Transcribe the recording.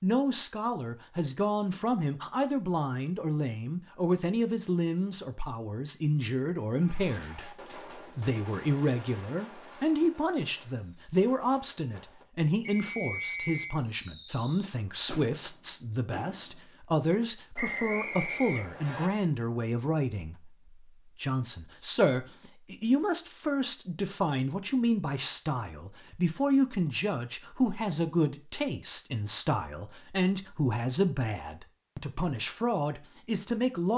No scholar has gone from him either blind or lame, or with any of his limbs or powers injured or impaired. They were irregular, and he punished them. They were obstinate, and he enforced his punishment. Some think Swift's the best, others prefer a fuller and grander way of writing. JOHNSON. Sir, you must first define what you mean by style, before you can judge who has a good taste in style, and who has a bad. To punish fraud is to make law